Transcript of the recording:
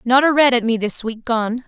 Not a red at me this week gone.